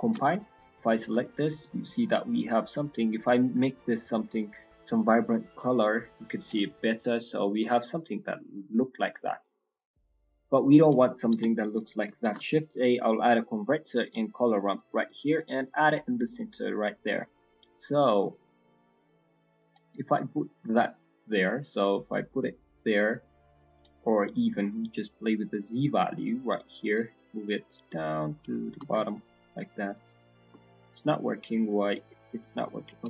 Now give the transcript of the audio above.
compile. If I select this, you see that we have something. If I make this some vibrant color, you can see it better. So we have something that look like that. But we don't want something that looks like that. Shift A, I'll add a converter in color ramp right here and add it in the center right there. So if I put that there, so if I put it there, or even just play with the Z value right here, move it down to the bottom like that. It's not working. Why? It's not working.